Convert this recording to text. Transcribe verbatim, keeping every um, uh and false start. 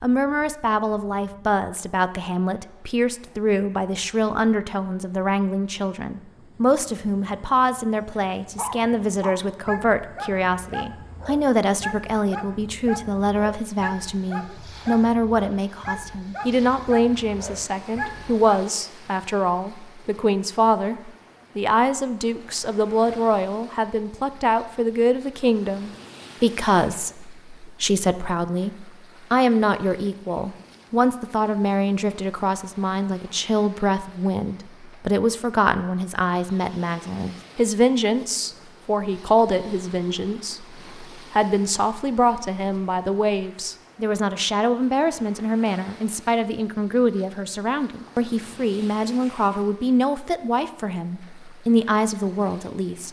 A murmurous babble of life buzzed about the hamlet, pierced through by the shrill undertones of the wrangling children, most of whom had paused in their play to scan the visitors with covert curiosity. I know that Esterbrook Elliott will be true to the letter of his vows to me, no matter what it may cost him. He did not blame James the Second, who was, after all, the Queen's father. The eyes of dukes of the blood royal had been plucked out for the good of the kingdom. Because, she said proudly, I am not your equal. Once the thought of Marion drifted across his mind like a chill breath of wind, but it was forgotten when his eyes met Magdalen's. His vengeance, for he called it his vengeance, had been softly brought to him by the waves. There was not a shadow of embarrassment in her manner, in spite of the incongruity of her surroundings. Were he free, Magdalen Crawford would be no fit wife for him, in the eyes of the world at least.